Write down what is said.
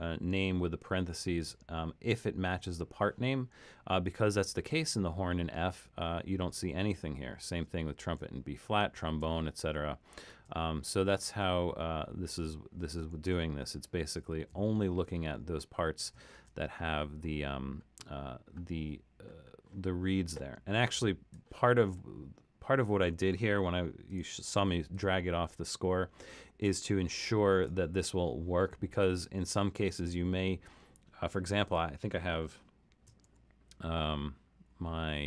name with the parentheses if it matches the part name. Because that's the case in the horn in F, you don't see anything here. Same thing with trumpet in B flat, trombone, etc. So that's how this is doing this. It's basically only looking at those parts that have the reeds there. And actually, part of what I did here when you saw me drag it off the score is to ensure that this will work, because in some cases you may, for example, I think I have my